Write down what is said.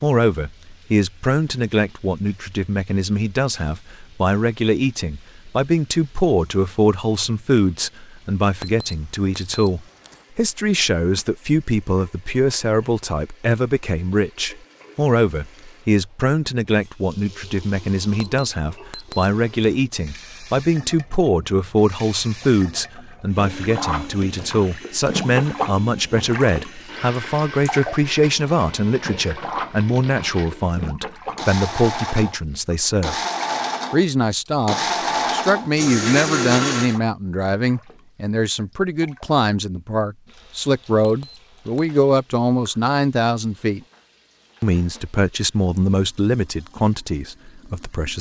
Moreover, he is prone to neglect what nutritive mechanism he does have by irregular eating, by being too poor to afford wholesome foods, and by forgetting to eat at all. History shows that few people of the pure cerebral type ever became rich. Moreover, he is prone to neglect what nutritive mechanism he does have by irregular eating, by being too poor to afford wholesome foods, and by forgetting to eat at all. Such men are much better read, have a far greater appreciation of art and literature, and more natural refinement than the porky patrons they serve. The reason I stopped, struck me you've never done any mountain driving, and there's some pretty good climbs in the park. Slick road, but we go up to almost 9,000 feet. Means to purchase more than the most limited quantities of the precious